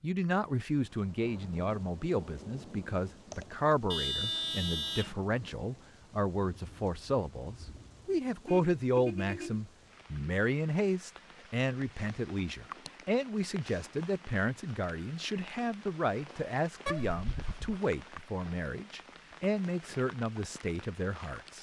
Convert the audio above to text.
You do not refuse to engage in the automobile business because the carburetor and the differential are words of 4 syllables. We have quoted the old maxim, marry in haste and repent at leisure. And we suggested that parents and guardians should have the right to ask the young to wait before marriage and make certain of the state of their hearts.